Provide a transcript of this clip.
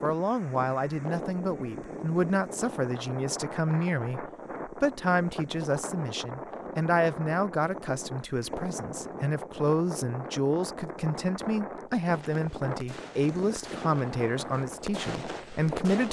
For a long while I did nothing but weep, and would not suffer the genius to come near me. But time teaches us submission, and I have now got accustomed to his presence, and if clothes and jewels could content me, I have them in plenty. Ablest commentators on its teaching, and committed